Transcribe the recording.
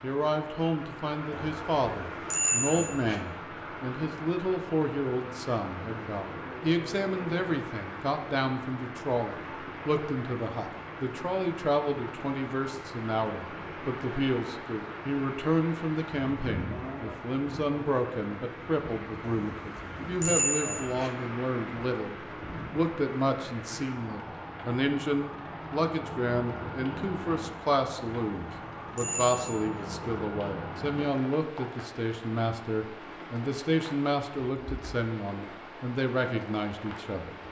He arrived home to find that his father, an old man, and his little 4-year-old son had gone. He examined everything, got down from the trolley, looked into the hut. The trolley traveled at 20 versts an hour, but the wheels squeaked. He returned from the campaign with limbs unbroken but crippled with rheumatism. You have lived long and learned little, looked at much and seen little. An engine, luggage van, and 2 first-class saloons, but Vasily was still away. Semyon looked at the station master, and the station master looked at Semyon, and they recognized each other.